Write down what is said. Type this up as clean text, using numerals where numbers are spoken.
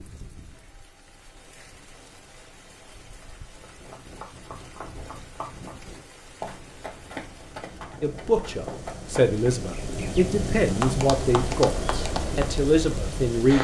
The butcher, said Elizabeth. It depends what they've got. At Elizabeth in Regent